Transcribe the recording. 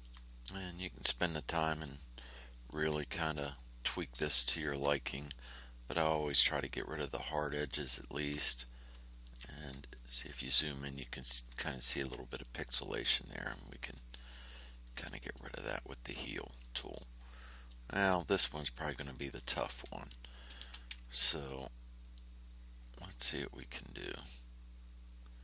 And you can spend the time and really kind of tweak this to your liking, but I always try to get rid of the hard edges at least. And see, if you zoom in, you can kind of see a little bit of pixelation there, and we can kind of get rid of that with the heal tool. Well, this one's probably going to be the tough one, so let's see what we can do.